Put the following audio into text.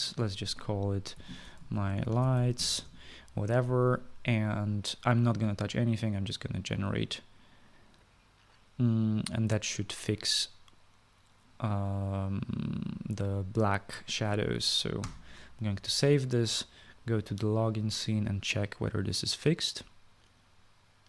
let's just call it my lights, whatever, and I'm not going to touch anything. I'm just going to generate, and that should fix the black shadows. So I'm going to save this, go to the login scene and check whether this is fixed.